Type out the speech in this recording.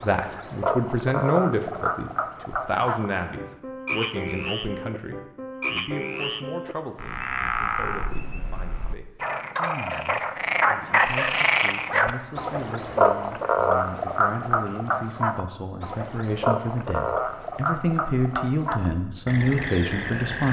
that which would present no difficulty to 1,000 navvies working in open country would be of course more troublesome in comparatively confined space. As he paced the streets and listlessly looked round on the gradually increasing bustle and preparation for the day, everything appeared to yield to him some new occasion for despondency.